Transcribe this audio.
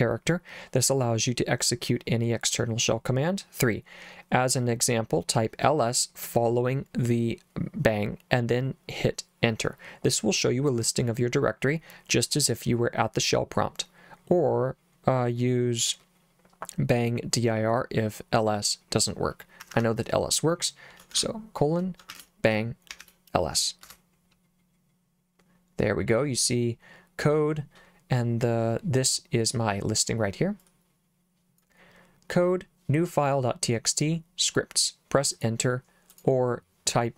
character. This allows you to execute any external shell command. 3. As an example, type ls following the bang and then hit enter. This will show you a listing of your directory just as if you were at the shell prompt. Or use bang dir if ls doesn't work. I know that ls works, so :bang ls. There we go. You see code, and this is my listing right here. Code, new file.txt, scripts. Press enter or type